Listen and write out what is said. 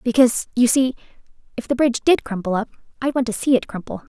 Because, you see, if the bridge did crumple up, I'd want to see it crumple.